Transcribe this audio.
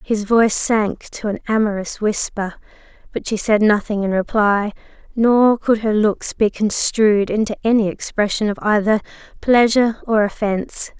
His voice sank to an amorous whisper, but she said nothing in reply, nor could her looks be construed into any expression of either pleasure or offence.